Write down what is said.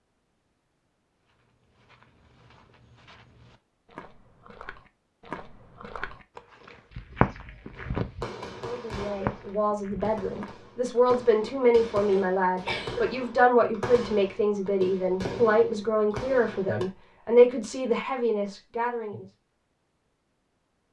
The walls of the bedroom. This world's been too many for me, my lad, but you've done what you could to make things a bit even. The light was growing clearer for them, and they could see the heaviness gathering in his